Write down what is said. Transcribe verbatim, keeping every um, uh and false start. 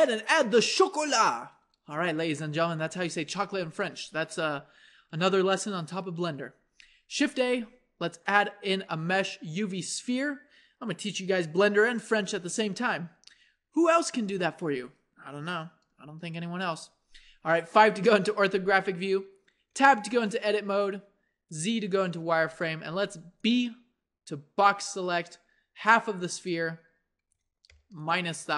and add the chocolat. All right, ladies and gentlemen, that's how you say chocolate in French. That's uh, another lesson on top of Blender. Shift A, let's add in a mesh U V sphere. I'm going to teach you guys Blender and French at the same time. Who else can do that for you? I don't know. I don't think anyone else. All right, five to go into orthographic view. Tab to go into edit mode. Z to go into wireframe. And let's B to box select half of the sphere minus that